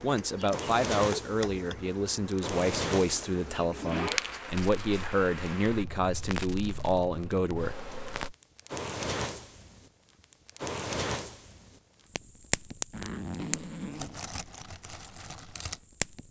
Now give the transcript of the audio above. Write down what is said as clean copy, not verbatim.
Once, about 5 hours earlier, he had listened to his wife's voice through the telephone, and what he had heard had nearly caused him to leave all and go to her.